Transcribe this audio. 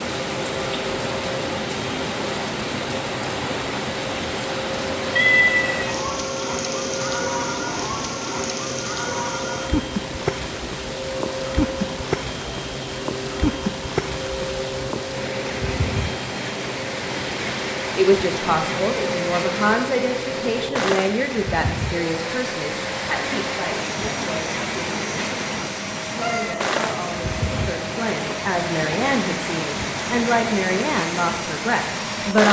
It was just possible it was more of a Khan's identification of Lanyard with that mysterious personage at Capeside Expressway. Lanyard saw all this super plain, as Marianne had seen it, and like Marianne lost her breath. But